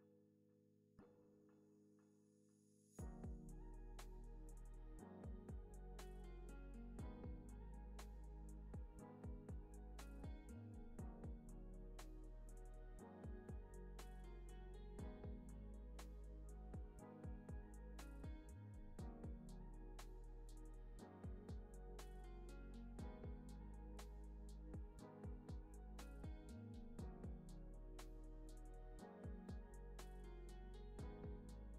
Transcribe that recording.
(no speech)